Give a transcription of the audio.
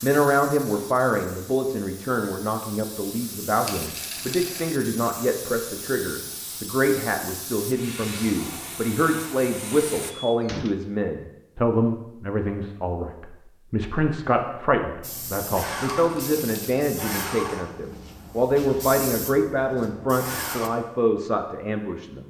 Men around him were firing, and the bullets in return were knocking up the leaves about him. But Dick's finger did not yet press the trigger. The great hat was still hidden from view, but he heard Slade's whistle calling to his men. Tell them everything's all right. Miss Prince got frightened, that's all. They felt as if an advantage had been taken of them. While they were fighting a great battle in front, a sly foe sought to ambush them.